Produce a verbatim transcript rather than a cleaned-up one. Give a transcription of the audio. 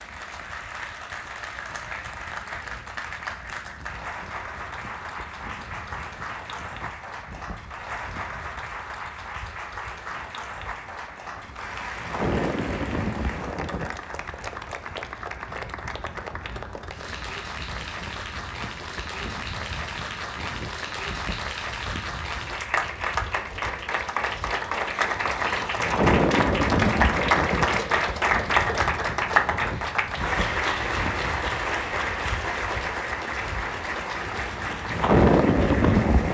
(no speech)